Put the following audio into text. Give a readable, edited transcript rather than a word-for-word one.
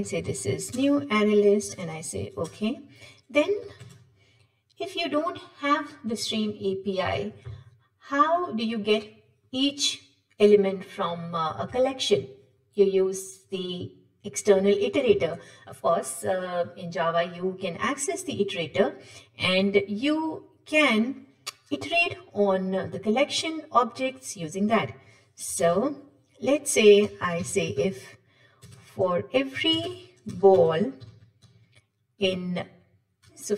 say this is new analyst and I say okay. Then if you don't have the Stream API, how do you get each element from a collection? You use the external iterator. Of course, in Java, you can access the iterator and you can iterate on the collection objects using that. So let's say I say if for every ball in, so